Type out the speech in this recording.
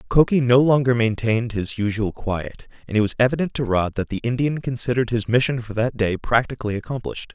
Koki no longer maintained his usual quiet, and it was evident to Rod that the Indian considered his mission for that day practically accomplished.